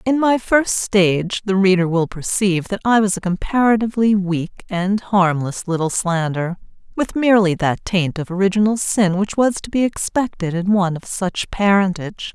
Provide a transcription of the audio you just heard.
In my first stage, the reader will perceive that I was a comparatively weak and harmless little slander, with merely that taint of original sin which was to be expected in one of such parentage.